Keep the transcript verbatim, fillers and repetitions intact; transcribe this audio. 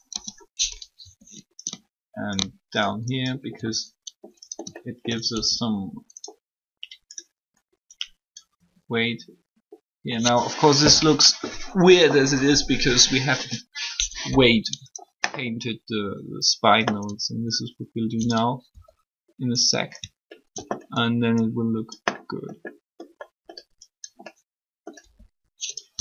and down here because it gives us some weight here. Now of course this looks weird as it is because we have weight painted the, the spine nodes, and this is what we'll do now in a sec, and then it will look good.